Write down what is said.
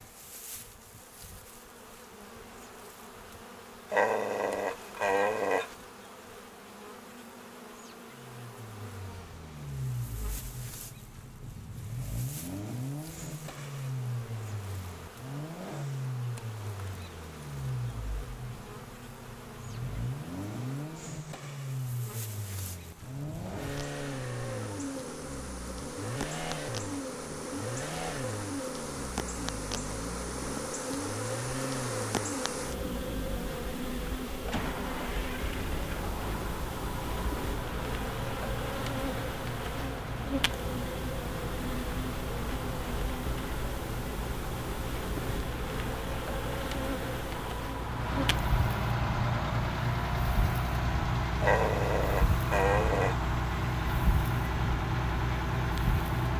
(no speech)